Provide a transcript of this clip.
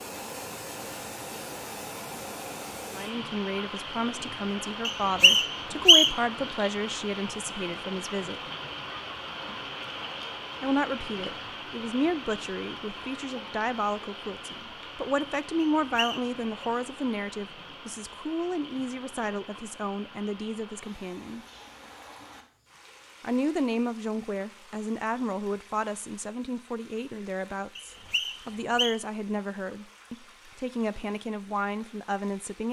Hermione, enraged of his promise to come and see her father, took away part of the pleasure she had anticipated from his visit. I will not repeat it. It was mere butchery, with features of diabolical cruelty. But what affected me more violently than the horrors of the narrative was his cool and easy recital of his own and the deeds of his companion. I knew the name of Jonquière as an admiral who had fought us in 1748 or thereabouts. Of the others I had never heard. Taking a pannikin of wine from the oven and sipping it,